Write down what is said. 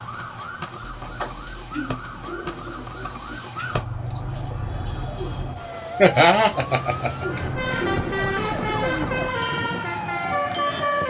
(no speech)